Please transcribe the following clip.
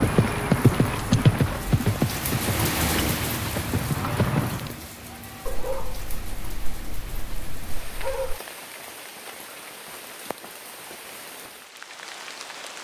(no speech)